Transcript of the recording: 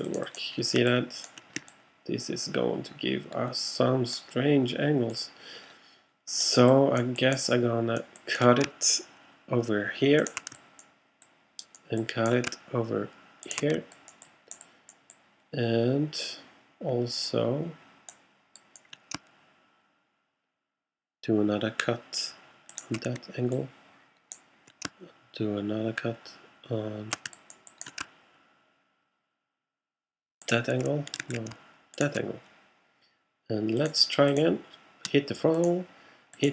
work. You see that? This is going to give us some strange angles. So I guess I'm gonna cut it over here and cut it over here, and also do another cut on that angle, do another cut on that angle, no, that angle. And let's try again. Hit the throttle,